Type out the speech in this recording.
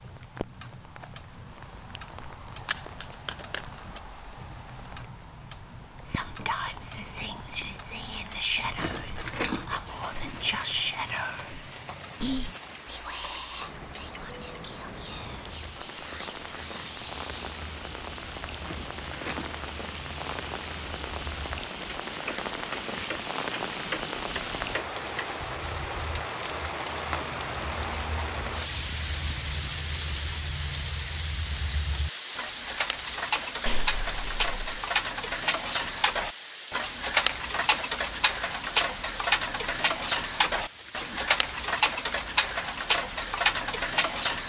Sometimes the things you see in the shadows are more than just shadows. Beware, they want to kill you.